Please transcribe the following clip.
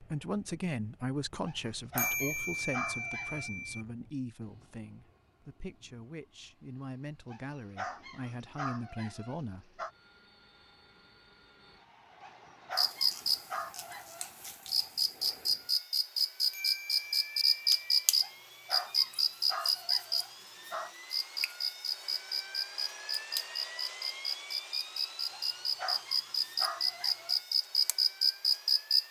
And once again I was conscious of that awful sense of the presence of an evil thing. The picture which, in my mental gallery, I had hung in the place of honour.